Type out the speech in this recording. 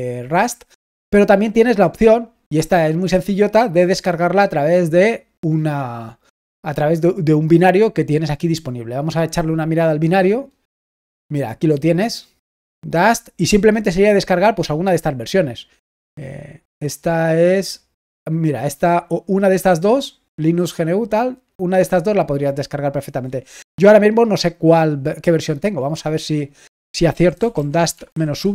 Rust, pero también tienes la opción, y esta es muy sencillota, de descargarla a través de un binario que tienes aquí disponible. Vamos a echarle una mirada al binario. Mira, aquí lo tienes, Dust, y simplemente sería descargar pues alguna de estas versiones. Esta es, mira, una de estas dos, Linux GNU tal, una de estas dos la podrías descargar perfectamente. Yo ahora mismo no sé qué versión tengo. Vamos a ver si acierto con Dust -U